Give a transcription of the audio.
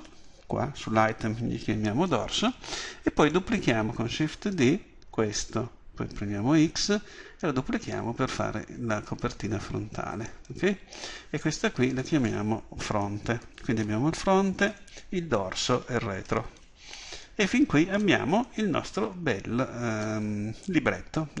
qua sull'item, gli chiamiamo dorso, e poi duplichiamo con Shift D questo, poi prendiamo X e lo duplichiamo per fare la copertina frontale, ok? E questa qui la chiamiamo fronte, quindi abbiamo il fronte, il dorso e il retro. E fin qui abbiamo il nostro bel libretto.